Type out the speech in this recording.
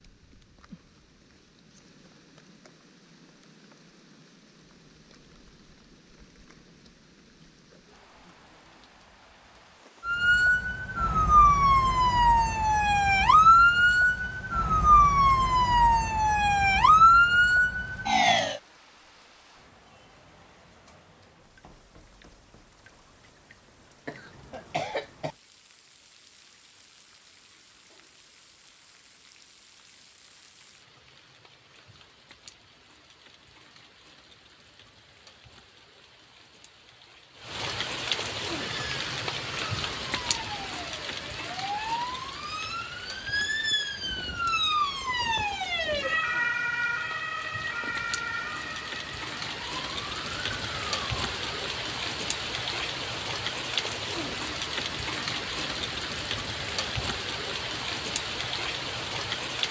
(no speech)